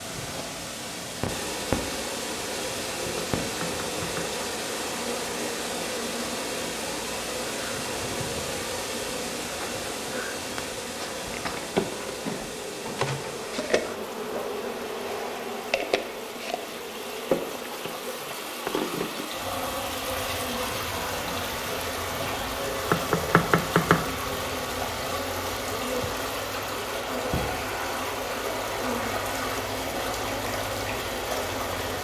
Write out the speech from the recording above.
(no speech)